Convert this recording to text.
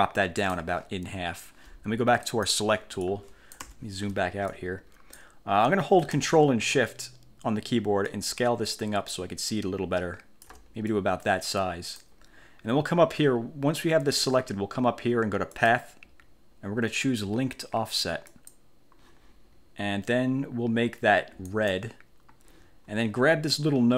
drop that down about in half. Then we go back to our select tool. Let me zoom back out here. I'm going to hold Control and Shift on the keyboard and scale this thing up so I can see it a little better. Maybe do about that size. And then we'll come up here. Once we have this selected, we'll come up here and go to Path. And we're going to choose Linked Offset. And then we'll make that red. And then grab this little node